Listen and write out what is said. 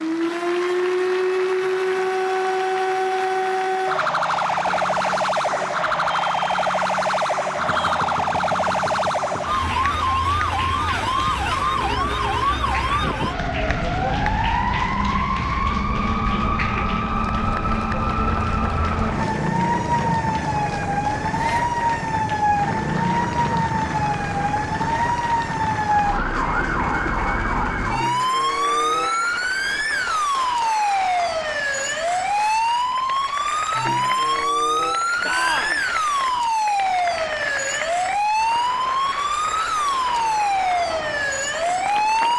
(no speech)